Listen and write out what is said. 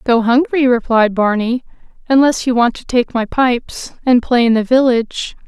"Go hungry," replied Barney, "unless you want to take my pipes and play in the village."